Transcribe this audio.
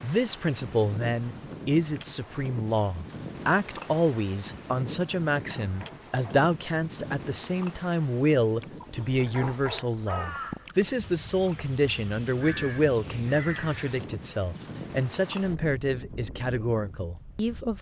This principle, then, is its supreme law. Act always on such a maxim as thou canst at the same time will to be a universal law. This is the sole condition under which a will can never contradict itself, and such an imperative is categorical. Eve of